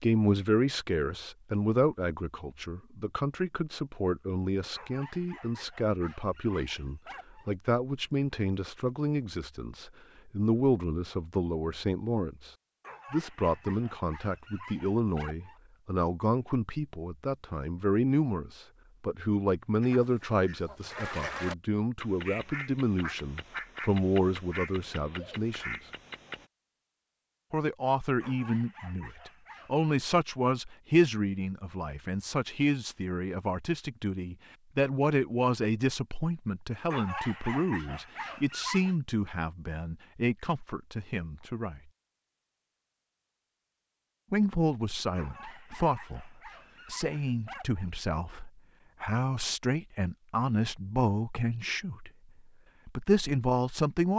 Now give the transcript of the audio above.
Game was very scarce, and without agriculture, the country could support only a scanty and scattered population like that which maintained a struggling existence in the wilderness of the lower St. Lawrence. This brought them in contact with the Illinois, an Algonquin people at that time very numerous, but who, like many other tribes at this epoch, were doomed to a rapid diminution from wars with other savage nations. For the author even knew it. Only such was his reading of life, and such his theory of artistic duty, that what it was a disappointment to Helen to peruse, it seemed to have been a comfort to him to write. Wingfold was silent, thoughtful, saying to himself, "How straight an honest bow can shoot!" But this involved something